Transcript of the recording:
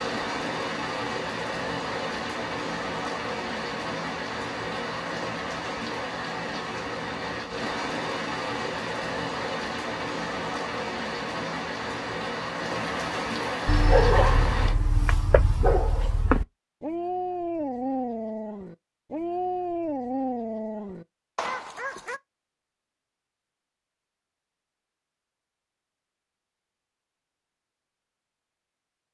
(no speech)